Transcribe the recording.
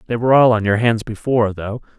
They were all on your hands before, though.